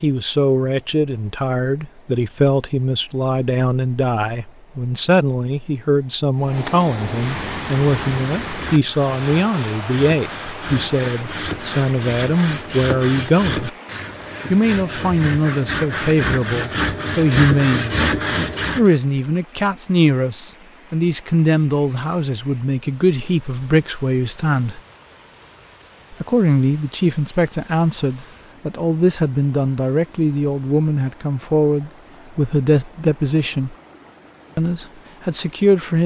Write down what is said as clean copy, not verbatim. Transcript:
He was so wretched and tired that he felt he must lie down and die, when suddenly he heard someone calling him, and looking up, he saw Neani the ape. He said, "Son of Adam, where are you going?" "You may not find another so favorable, so humane. There isn't even a cat near us, and these condemned old houses would make a good heap of bricks where you stand." Accordingly, the chief inspector answered that all this had been done directly the old woman had come forward with her deposition, and had secured for him